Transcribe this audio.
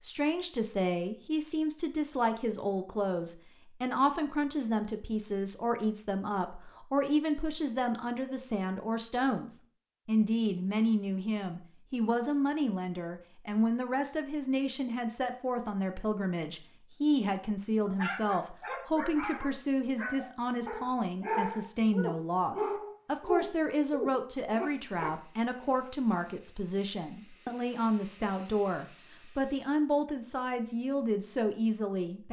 Strange to say, he seems to dislike his old clothes and often crunches them to pieces or eats them up, or even pushes them under the sand or stones. Indeed, many knew him. He was a money-lender, and when the rest of his nation had set forth on their pilgrimage, he had concealed himself, hoping to pursue his dishonest calling and sustain no loss. Of course, there is a rope to every trap and a cork to mark its position on the stout door, but the unbolted sides yielded so easily